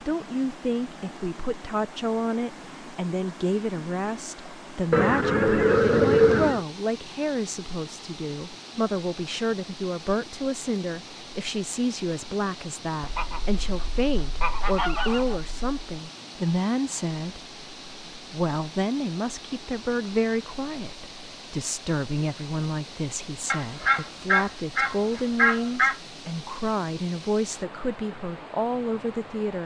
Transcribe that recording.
Don't you think if we put tacho on it and then gave it a rest, the magic part of it might grow like hair is supposed to do? Mother will be sure that you are burnt to a cinder if she sees you as black as that, and she'll faint or be ill or something. The man said, well, then they must keep their bird very quiet. Disturbing everyone like this, he said. It flapped its golden wings and cried in a voice that could be heard all over the theater.